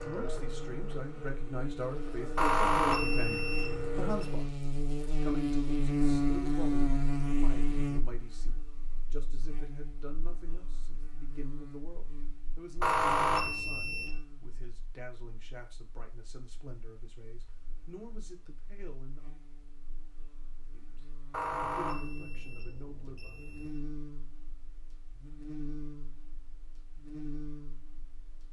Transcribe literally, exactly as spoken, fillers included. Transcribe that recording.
Amongst these streams, I recognised our faithful companion, the Hansbach, coming to lose its swallowing quietly in the mighty sea, just as if it had done nothing else since the beginning of the world. It was not the sun, with his dazzling shafts of brightness and the splendour of his rays, nor was it the pale and un- the reflection of a nobler body.